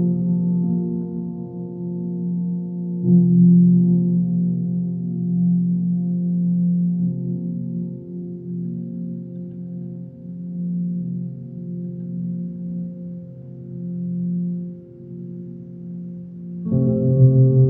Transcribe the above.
(no speech)